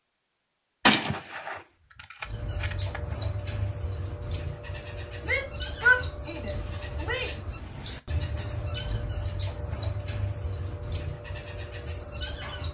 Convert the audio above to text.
(no speech)